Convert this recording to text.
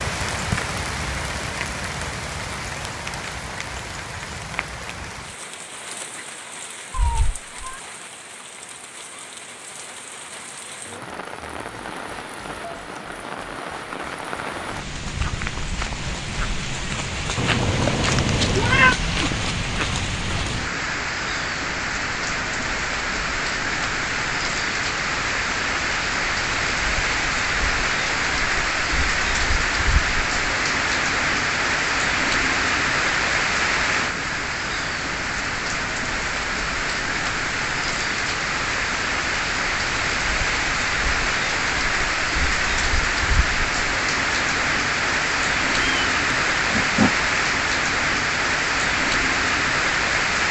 (no speech)